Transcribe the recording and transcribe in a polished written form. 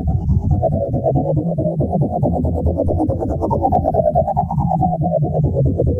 (no speech)